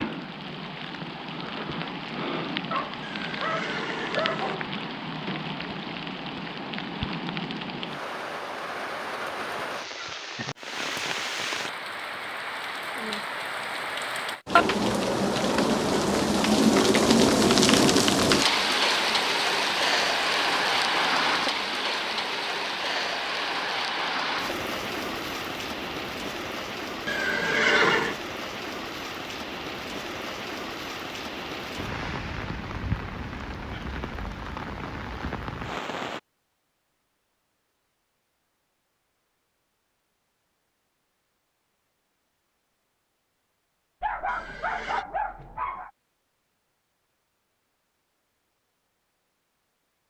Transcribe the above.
(no speech)